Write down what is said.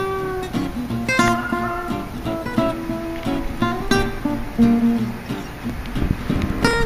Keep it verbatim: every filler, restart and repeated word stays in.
(no speech)